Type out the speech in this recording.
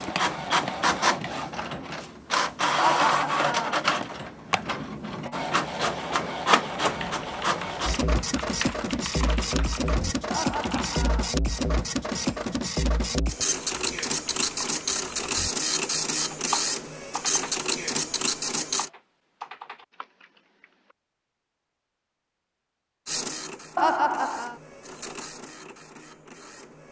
(no speech)